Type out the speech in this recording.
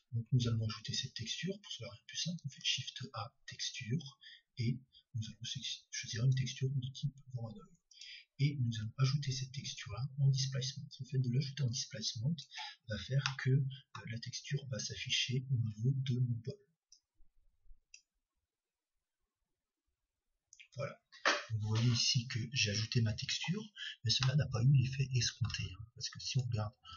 Donc nous allons ajouter cette texture. Pour cela, rien de plus simple, on fait Shift A, texture, et nous allons choisir une texture de type Voronoi. Et nous allons ajouter cette texture-là en displacement. Le fait de l'ajouter en displacement va faire que la texture va s'afficher au niveau de mon bol. Voilà. Vous voyez ici que j'ai ajouté ma texture, mais cela n'a pas eu l'effet escompté. Parce que si on regarde